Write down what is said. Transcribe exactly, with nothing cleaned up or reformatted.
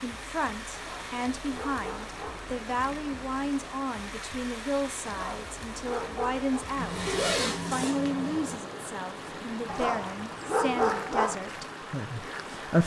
In front and behind, the valley winds on between the hillsides until it widens out and finally loses itself in the barren, sandy desert.